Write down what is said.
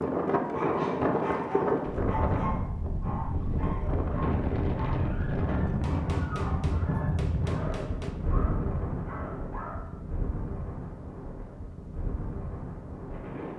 (no speech)